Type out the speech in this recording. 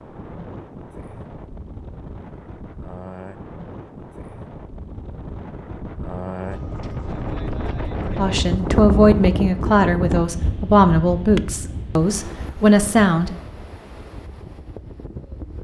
Caution to avoid making a clatter with those abominable boots. When a sound